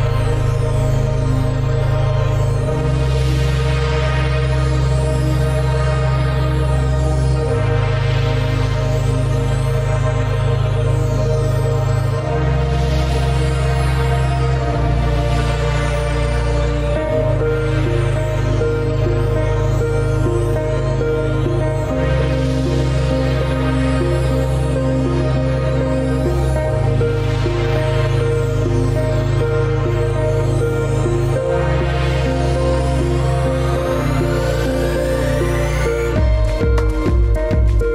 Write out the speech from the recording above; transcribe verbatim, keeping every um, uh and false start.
(no speech)